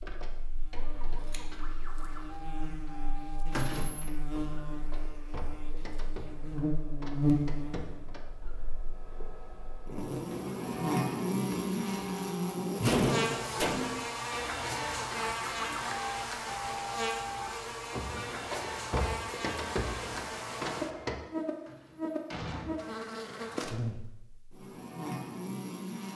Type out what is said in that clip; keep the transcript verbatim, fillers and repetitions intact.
(no speech)